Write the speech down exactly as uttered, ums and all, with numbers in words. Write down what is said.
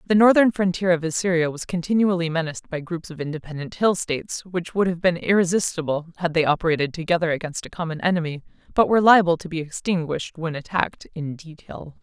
The northern frontier of Assyria was continually menaced by groups of independent hill states, which would have been irresistible had they operated together against a common enemy, but were liable to be extinguished when attacked in detail.